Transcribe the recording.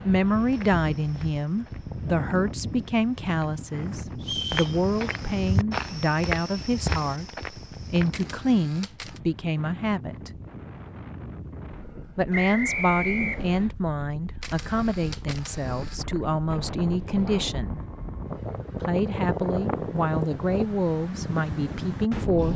Memory died in him, the hurts became callouses, the world pain died out of his heart, and to cling became a habit. But man's body and mind accommodate themselves to almost any condition. Played happily while the grey wolves might be peeping forth